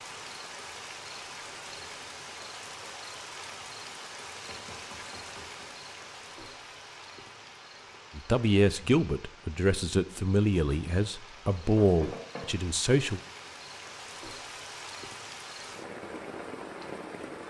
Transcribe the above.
W.S. Gilbert addresses it familiarly as a ball, which it is social.